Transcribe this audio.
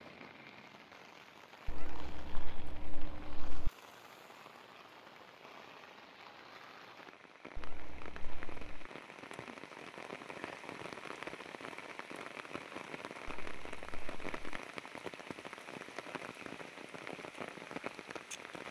(no speech)